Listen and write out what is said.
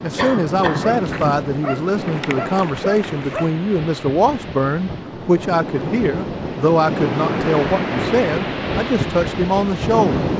As soon as I was satisfied that he was listening to the conversation between you and Mr. Washburn, which I could hear, though I could not tell what you said, I just touched him on the shoulder.